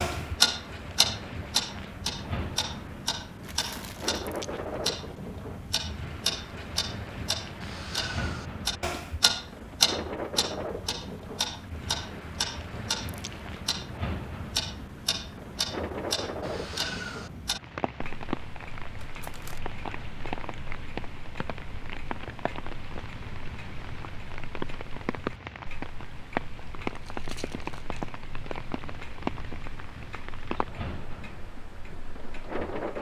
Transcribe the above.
(no speech)